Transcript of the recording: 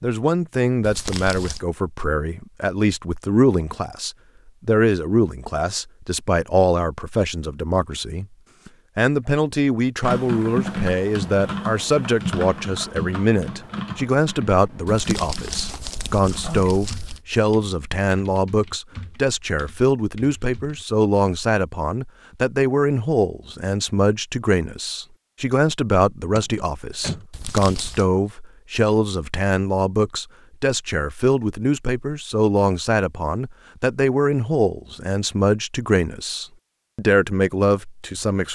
There's one thing that's the matter with Gopher Prairie, at least with the ruling class. There is a ruling class, despite all our professions of democracy. And the penalty we tribal rulers pay is that our subjects watch us every minute. She glanced about the rusty office. Gaunt stove, shelves of tan law books, desk chair filled with newspapers so long sat upon that they were in holes and smudged to grayness. She glanced about the rusty office. Gaunt stove, shelves of tan law books, desk chair filled with newspapers so long sat upon that they were in holes and smudged to grayness. Dare to make love to some